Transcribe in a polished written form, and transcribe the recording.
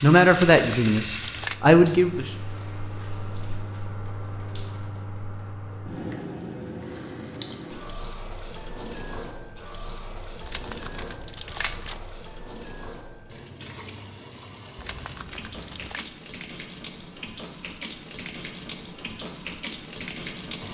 No matter for that, Eugenius. I would give the...